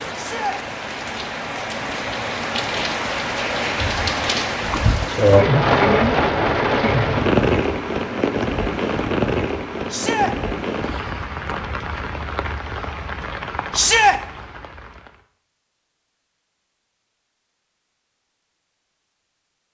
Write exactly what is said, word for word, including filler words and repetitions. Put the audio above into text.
(no speech)